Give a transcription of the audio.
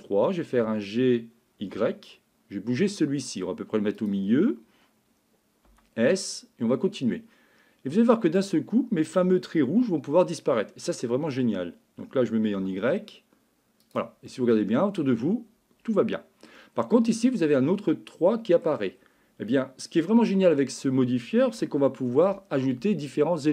3, je vais faire un GY, je vais bouger celui-ci, on va à peu près le mettre au milieu, S, et on va continuer. Et vous allez voir que d'un seul coup, mes fameux traits rouges vont pouvoir disparaître. Et ça, c'est vraiment génial. Donc là, je me mets en Y. Voilà. Et si vous regardez bien, autour de vous, tout va bien. Par contre, ici, vous avez un autre 3 qui apparaît. Eh bien, ce qui est vraiment génial avec ce modifieur, c'est qu'on va pouvoir ajouter différents éléments.